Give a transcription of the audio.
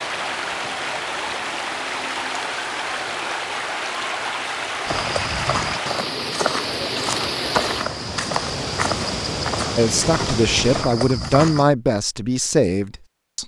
I had stuck to the ship. I would have done my best to be saved.